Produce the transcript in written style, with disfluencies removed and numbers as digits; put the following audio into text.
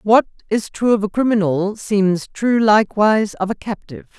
What is true of a criminal seems true likewise of a captive.